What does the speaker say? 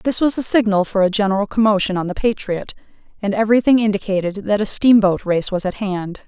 This was the signal for a general commotion on the Patriot, and everything indicated that a steamboat race was at hand.